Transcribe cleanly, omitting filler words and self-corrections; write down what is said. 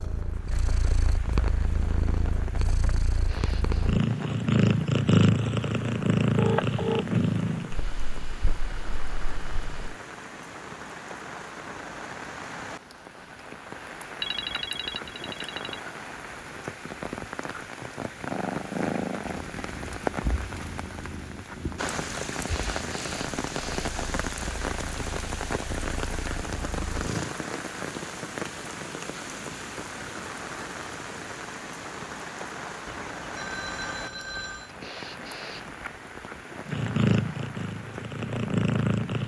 (no speech)